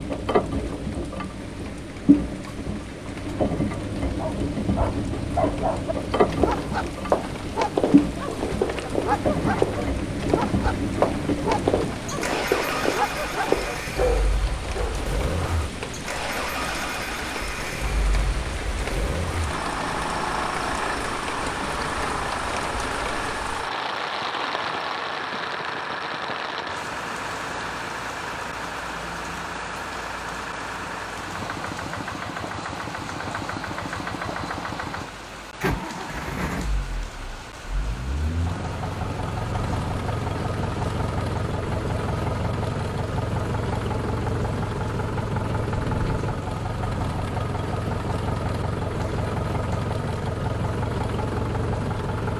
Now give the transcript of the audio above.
(no speech)